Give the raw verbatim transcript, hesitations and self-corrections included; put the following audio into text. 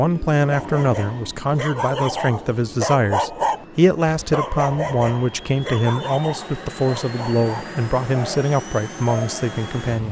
One plan after another was conjured by the strength of his desires. He at last hit upon one which came to him almost with the force of a blow, and brought him sitting upright among his sleeping companions.